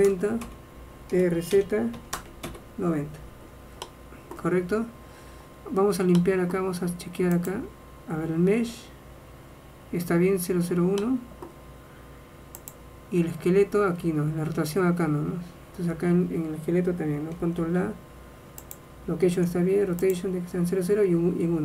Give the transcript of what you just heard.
90, RZ90, ¿correcto? Vamos a limpiar acá, vamos a chequear acá, a ver el mesh, está bien 001, y el esqueleto aquí no, la rotación acá no, ¿no? Entonces acá en el esqueleto también, ¿no? Control A, location está bien, rotation de que está en 00 y en 1.